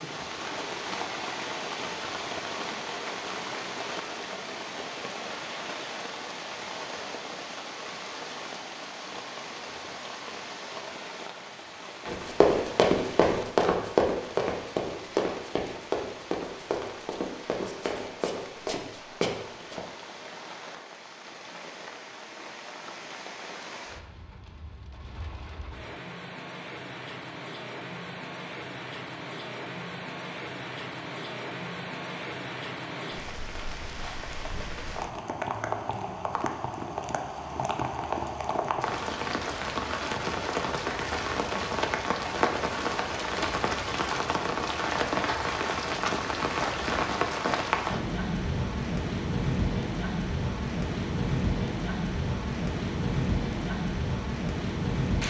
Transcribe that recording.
(no speech)